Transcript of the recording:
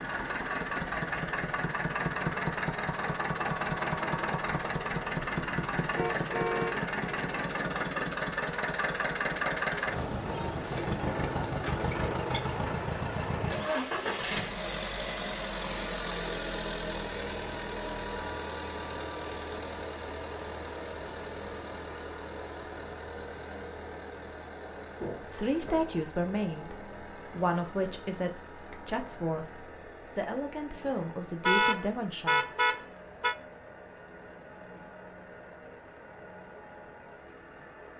3 statues were made, one of which is at Chatsworth, the elegant home of the Duke of Devonshire.